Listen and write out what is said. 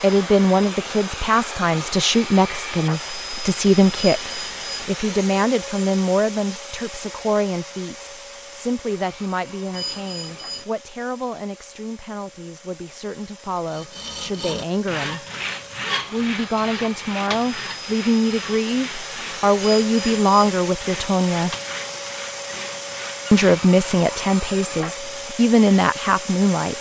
It had been one of the kids' pastimes to shoot Mexicans, to see them kick. If he demanded from them more than terpsichorean feats, simply that he might be entertained, what terrible and extreme penalties would be certain to follow, should they anger him? Will you be gone again tomorrow, leaving me to grieve? Or will you be longer with your Tonia? Danger of missing at 10 paces, even in that half moonlight.